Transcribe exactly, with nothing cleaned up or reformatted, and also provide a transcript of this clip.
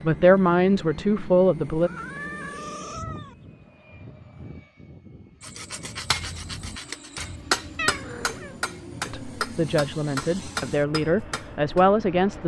but their minds were too full of the political. The judge lamented of their leader, as well as against the